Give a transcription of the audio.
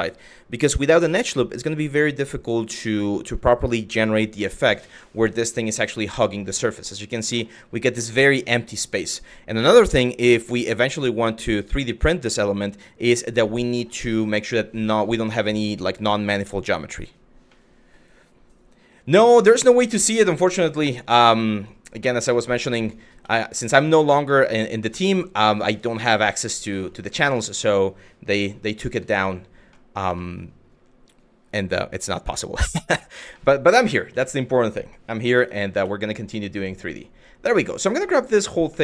right? Because without an edge loop, it's going to be very difficult to properly generate the effect where this thing is actually hugging the surface. As you can see, we get this very empty space. And another thing, if we eventually want to 3D print this element, is that we need to make sure that we don't have any like non-manifold geometry. No, there's no way to see it, unfortunately. Again, as I was mentioning, since I'm no longer in the team, I don't have access to the channels, so they took it down, and it's not possible. but I'm here. That's the important thing. I'm here, and we're going to continue doing 3D. There we go. So I'm going to grab this whole thing.